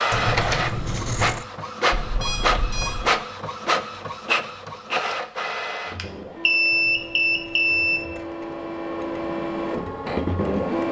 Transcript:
(no speech)